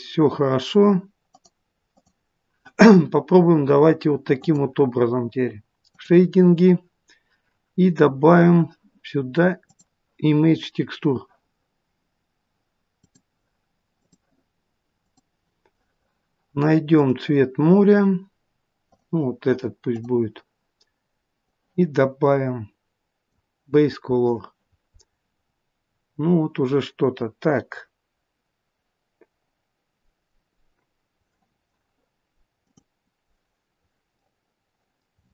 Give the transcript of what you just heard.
Все хорошо. Попробуем, давайте вот таким вот образом теперь шейдинги. И добавим сюда image текстур. Найдем цвет моря. Вот этот пусть будет. И добавим base color. Ну вот уже что-то. Так.